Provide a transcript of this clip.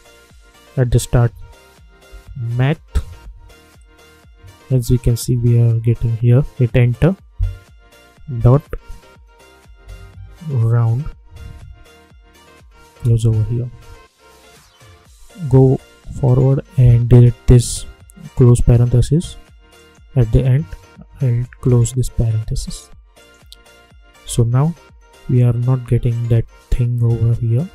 at the start. Math, as we can see, we are getting here, hit enter, dot round, close over here, go forward and delete this close parenthesis at the end and close this parenthesis. So now we are not getting that thing over here.